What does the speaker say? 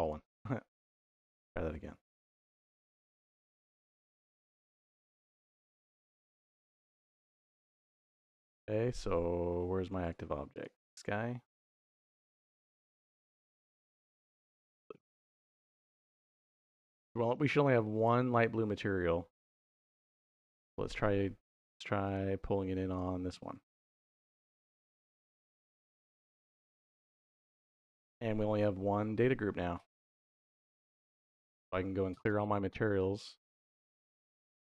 colon. Try that again. Okay, so where's my active object? This guy. Well, we should only have one light blue material. Let's try pulling it in on this one. And we only have one data group now. So I can go and clear all my materials.